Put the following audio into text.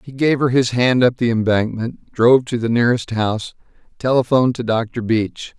He gave her his hand up the embankment, drove to the nearest house, telephoned to Dr. Beach.